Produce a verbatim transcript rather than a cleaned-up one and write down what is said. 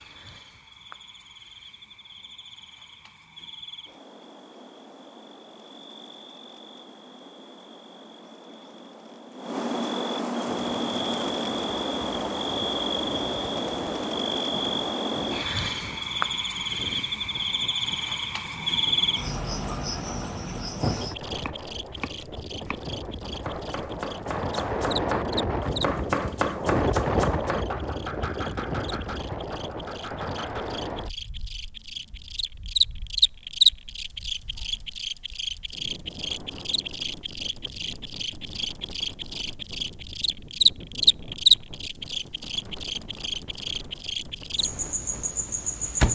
(no speech)